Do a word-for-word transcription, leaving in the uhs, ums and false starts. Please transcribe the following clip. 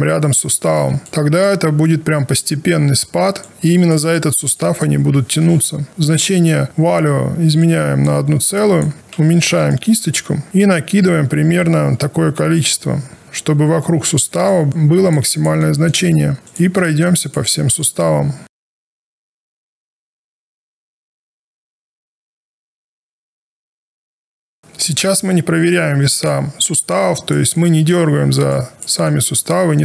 рядом с суставом. Тогда это будет прям постепенный спад, и именно за этот сустав они будут тянуться. Значение value изменяем на одну целую, уменьшаем кисточку и накидываем примерно такое количество, чтобы вокруг сустава было максимальное значение. И пройдемся по всем суставам. Сейчас мы не проверяем веса суставов, то есть мы не дергаем за сами суставы,